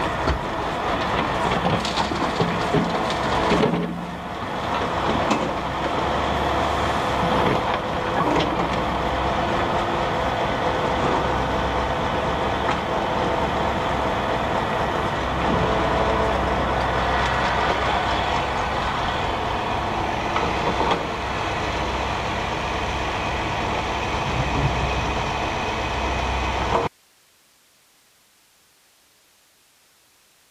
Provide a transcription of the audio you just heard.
(no speech)